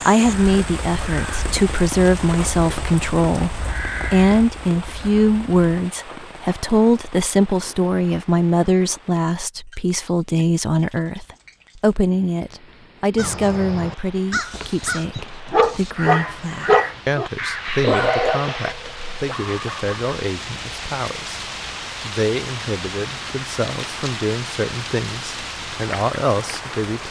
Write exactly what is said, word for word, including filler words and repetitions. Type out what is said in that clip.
I have made the effort to preserve my self-control, and in few words have told the simple story of my mother's last peaceful days on Earth. Opening it, I discover my pretty keepsake, the green flag. Enters. They made the compact. They gave the federal agent its powers. They inhibited themselves from doing certain things, and all else they